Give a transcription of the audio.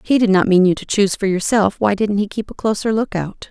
He did not mean you to choose for yourself. Why didn't he keep a closer lookout?